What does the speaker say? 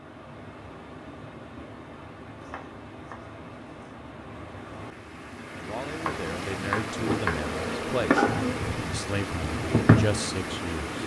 While they were there, they married two of the men in his place, enslaved them for just 6 years.